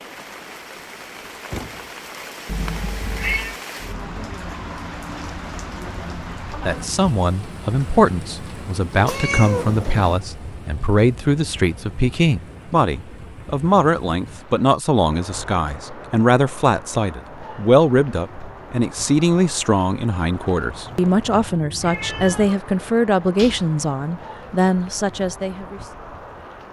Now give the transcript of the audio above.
That someone of importance was about to come from the palace and parade through the streets of Peking. Body of moderate length, but not so long as the skies, and rather flat-sided, well ribbed up, and exceedingly strong in hindquarters. Much oftener such as they have conferred obligations on than such as they have received.